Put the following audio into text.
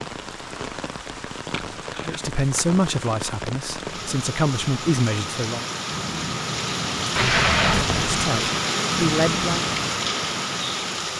which depends so much of life's happiness, since accomplishment is measured so long. Let's try it. Be lead-like.